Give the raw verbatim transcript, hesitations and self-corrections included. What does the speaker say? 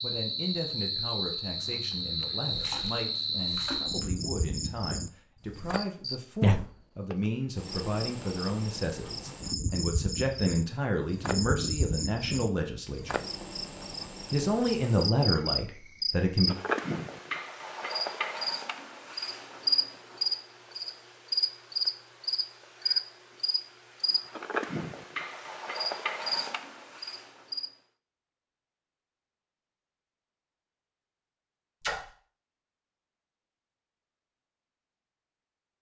But an indefinite power of taxation in the latter might, and probably would in time, deprive the former of the means of providing for their own necessities, and would subject them entirely to the mercy of the national legislature. It is only in the latter light that it can be